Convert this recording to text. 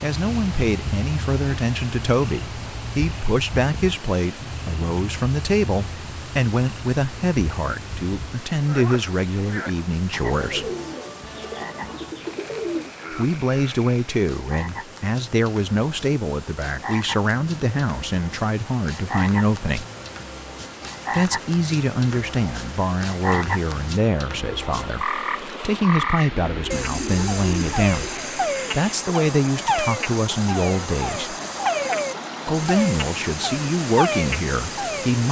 As no one paid any further attention to Toby, he pushed back his plate, arose from the table, and went with a heavy heart to attend to his regular evening chores. We blazed away too, and as there was no stable at the back, we surrounded the house and tried hard to find an opening. "That's easy to understand, barring a word here and there," says Father, taking his pipe out of his mouth and laying it down. "That's the way they used to talk to us in the old days. Old Daniel should see you working here. He